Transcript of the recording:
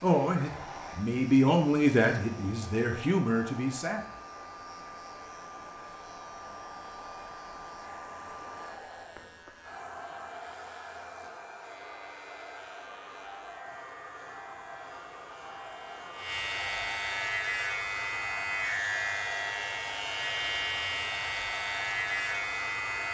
Or it may be only that it is their humor to be sad.